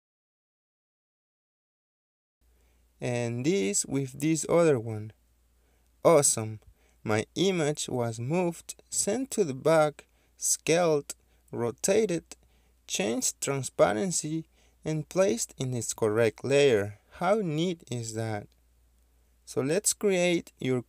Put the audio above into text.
And this with this other one. Awesome! My image was moved, sent to the back, scaled, rotated, changed transparency, and placed in its correct layer. How neat is that? So let's create your